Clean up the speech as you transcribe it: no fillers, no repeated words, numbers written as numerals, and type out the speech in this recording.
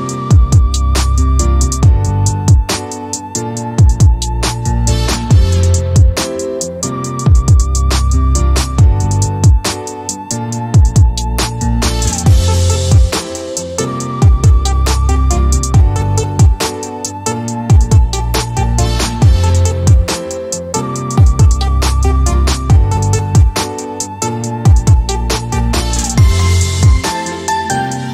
(no speech)